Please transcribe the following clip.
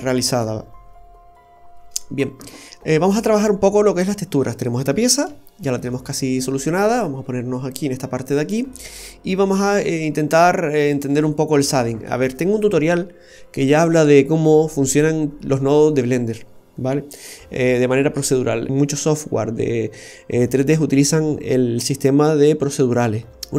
realizada. Bien, vamos a trabajar un poco lo que es las texturas. Tenemos esta pieza, ya la tenemos casi solucionada. Vamos a ponernos aquí en esta parte de aquí y vamos a intentar entender un poco el shading. A ver, tengo un tutorial que ya habla de cómo funcionan los nodos de Blender, ¿vale? De manera procedural. Muchos software de 3D utilizan el sistema de procedurales.